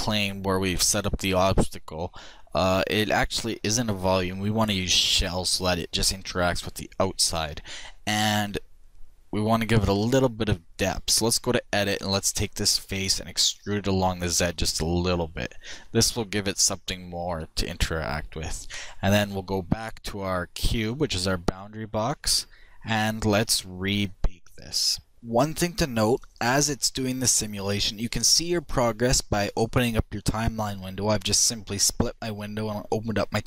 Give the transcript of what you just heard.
plane where we've set up the obstacle, it actually isn't a volume. We want to use shell so that it just interacts with the outside, and we want to give it a little bit of depth. So let's go to edit and let's take this face and extrude it along the Z just a little bit. This will give it something more to interact with. And then we'll go back to our cube, which is our boundary box, and let's rebake this. One thing to note, as it's doing the simulation, you can see your progress by opening up your timeline window. I've just simply split my window and opened up my